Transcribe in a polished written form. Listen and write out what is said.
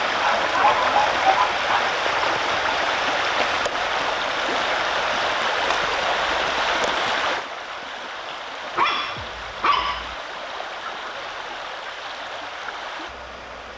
(no speech)